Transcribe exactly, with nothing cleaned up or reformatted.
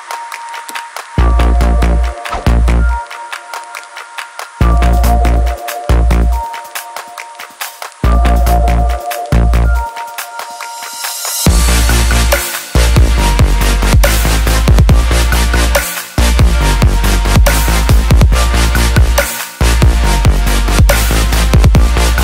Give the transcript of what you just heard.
(no speech)